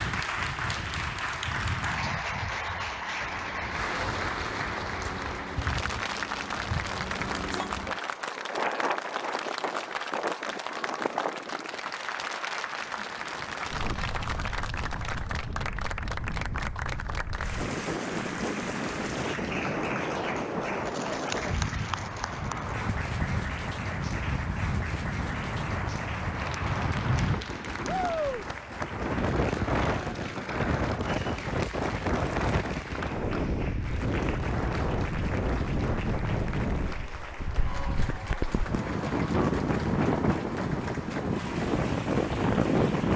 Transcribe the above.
(no speech)